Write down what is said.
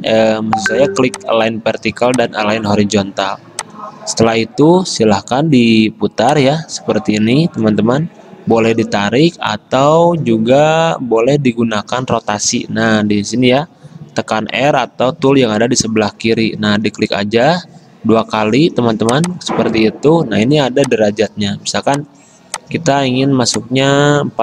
maksud saya klik align vertikal dan align horizontal. Setelah itu silahkan diputar ya seperti ini teman-teman. Boleh ditarik atau juga boleh digunakan rotasi. Nah di sini ya, tekan R atau tool yang ada di sebelah kiri. Nah diklik aja 2 kali teman-teman seperti itu. Nah ini ada derajatnya, misalkan kita ingin masuknya